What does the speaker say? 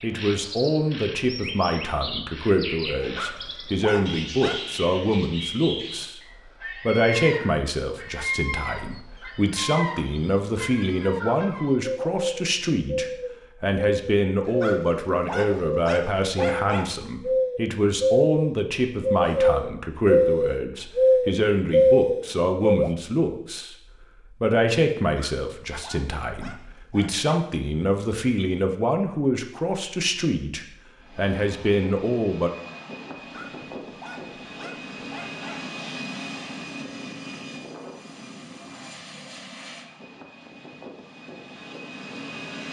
It was on the tip of my tongue to quote the words, "His only books are woman's looks." But I checked myself just in time, with something of the feeling of one who has crossed a street and has been all but run over by a passing hansom. It was on the tip of my tongue to quote the words, "His only books are woman's looks." But I checked myself just in time, with something of the feeling of one who has crossed a street and has been all but...